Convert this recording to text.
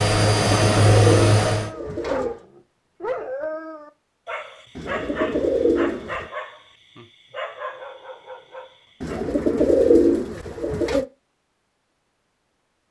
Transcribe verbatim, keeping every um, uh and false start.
(no speech)